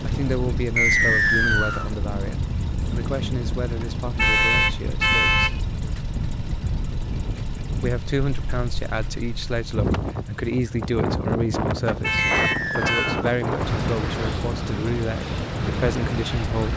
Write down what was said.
I think there will be another spell of gloomy weather on the Varian, and the question is whether this possibly prevents you experience. We have £200 to add to each sledge load and could easily do it on a reasonable surface, but it looks very much as though we should report to the relay if present conditions hold